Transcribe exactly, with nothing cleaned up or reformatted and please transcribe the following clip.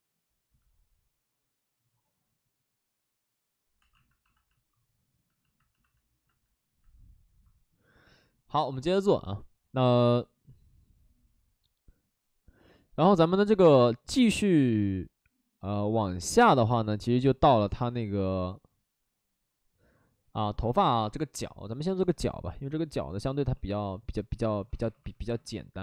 好，我们接着做啊。那然后咱们的这个继续呃往下的话呢，其实就到了它那个啊头发啊这个角，咱们先做个角吧，因为这个角呢相对它比较比较比较比较比比较简单。